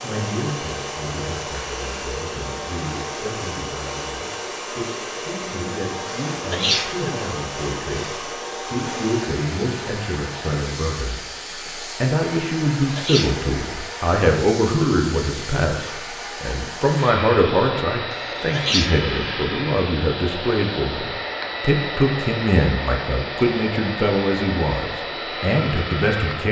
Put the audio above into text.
My dear friend lives upstairs and reads every night. It strikes me that you are too hard on Beatrice. She is a most excellent son and brother, and I wish you would be civil to her. I have overheard what has passed, and from my heart of hearts I thank you, Henry, for the love you have displayed for her. Tit took him in like a good-natured fellow as he was, and took the best of care